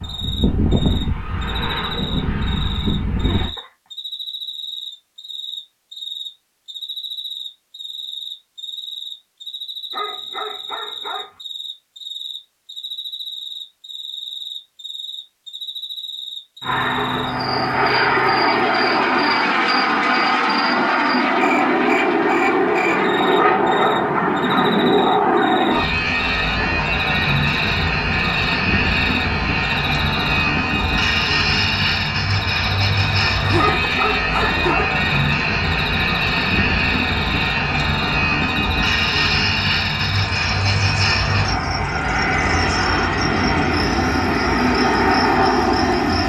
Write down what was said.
(no speech)